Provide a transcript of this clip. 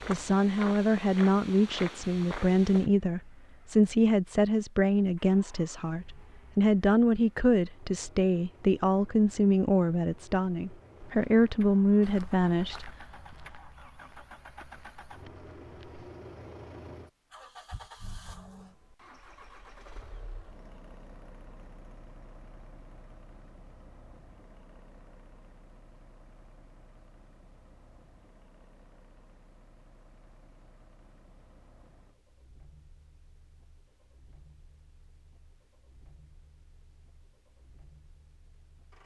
The sun, however, had not reached its swing with Brandon either, since he had set his brain against his heart, and had done what he could to stay the all-consuming orb at its dawning. Her irritable mood had vanished.